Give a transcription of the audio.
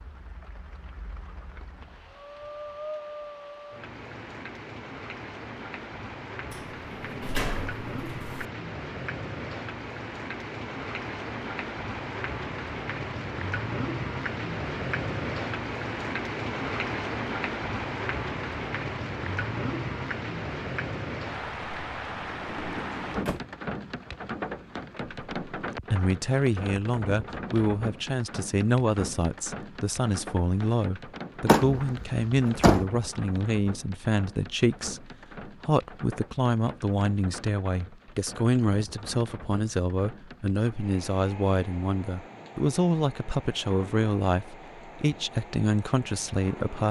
And we tarry here longer, we will have chance to see no other sights. The sun is falling low. The cool wind came in through the rustling leaves and fanned their cheeks. Hot with the climb up the winding stairway, Gascoigne raised himself upon his elbow and opened his eyes wide in wonder. It was all like a puppet show of real life, each acting unconsciously a part